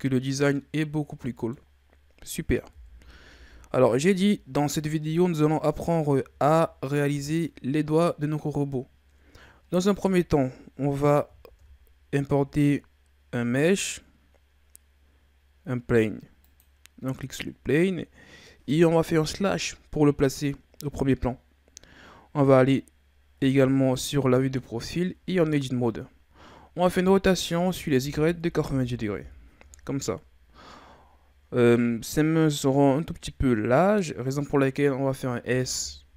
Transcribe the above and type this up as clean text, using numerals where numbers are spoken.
que le design est beaucoup plus cool. Super. Alors j'ai dit, dans cette vidéo, nous allons apprendre à réaliser les doigts de notre robot. Dans un premier temps, on va importer un mesh, un plane. On clique sur le plane et on va faire un slash pour le placer au premier plan. On va aller également sur la vue de profil et en edit mode. On va faire une rotation sur les Y de 90 degrés. Comme ça. Ces mains seront un tout petit peu larges, raison pour laquelle on va faire un S